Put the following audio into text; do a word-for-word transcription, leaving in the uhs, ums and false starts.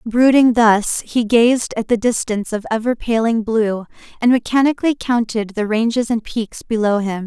Brooding thus, he gazed at the distance of ever-paling blue, and mechanically counted the ranges and peaks below him.